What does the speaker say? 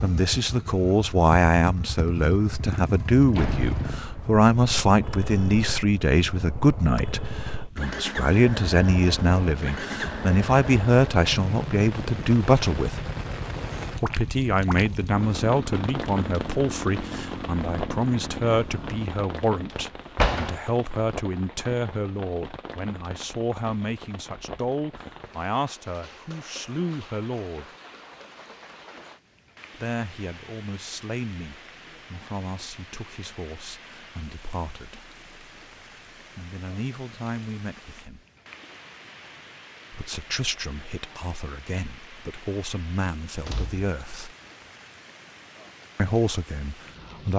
and this is the cause why I am so loath to have ado with you, for I must fight within these 3 days with a good knight, and as valiant as any is now living, and if I be hurt I shall not be able to do battle with. For pity I made the damosel to leap on her palfrey, and I promised her to be her warrant, and to help her to inter her lord. When I saw her making such dole, I asked her who slew her lord. There he had almost slain me, and from us he took his horse and departed. And in an evil time we met with him. But Sir Tristram hit Arthur again, but horse and man fell to the earth. My horse again, and